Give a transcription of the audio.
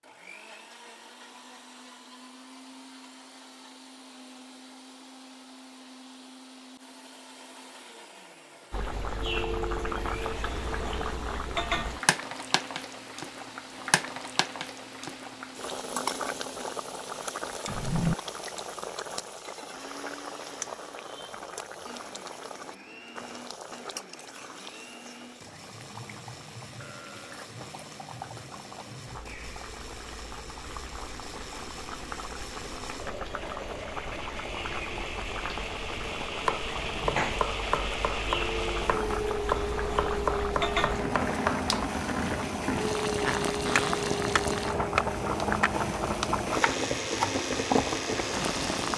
(no speech)